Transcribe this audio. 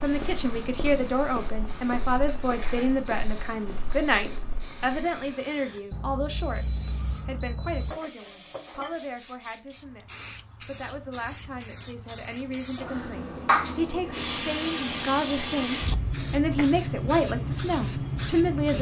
From the kitchen we could hear the door open and my father's voice bidding the Breton a kindly good night. Evidently the interview, although short, had been quite a cordial one. Paula therefore had to submit, but that was the last time that Teresa had any reason to complain. He takes stains and scars of sins, and then he makes it white like the snow, timidly as